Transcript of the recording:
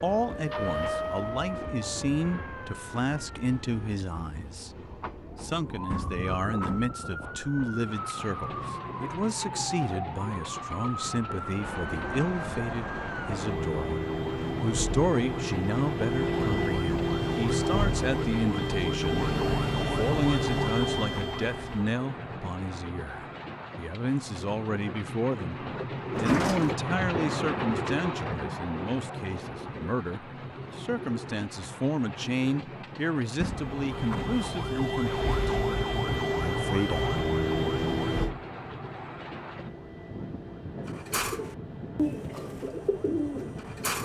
All at once, a light is seen to flask into his eyes. Sunken as they are in the midst of two livid circles, it was succeeded by a strong sympathy for the ill-fated Isidora, whose story she now better comprehended. He starts at the invitation, falling as it does like a death knell upon his ear. The evidence is already before them, and though entirely circumstantial, as in most cases of murder, circumstances form a chain irresistibly conclusive and complete. Freedom.